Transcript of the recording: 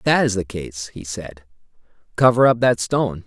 "That is the case," he said. "Cover up that stone."